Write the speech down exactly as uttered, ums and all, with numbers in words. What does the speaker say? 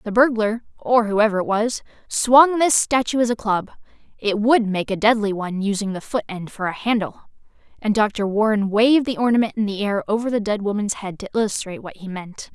The burglar, or whoever it was, swung this statue as a club. It would make a deadly one using the foot end for a handle. And Doctor Warren waved the ornament in the air over the dead woman's head to illustrate what he meant.